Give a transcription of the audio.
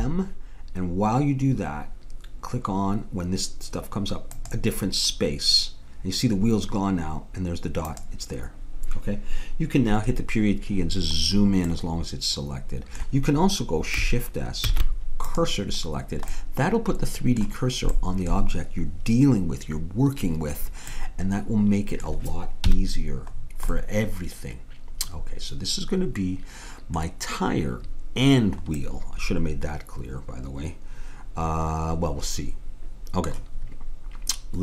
And while you do that, click on, when this stuff comes up, a different space. And you see the wheel's gone now, and there's the dot, it's there. Okay, you can now hit the period key and just zoom in as long as it's selected. You can also go Shift S, cursor to selected. That'll put the 3D cursor on the object you're dealing with, you're working with, and that will make it a lot easier for everything. Okay, so this is going to be my tire and wheel. I should have made that clear, by the way. Well, we'll see. Okay.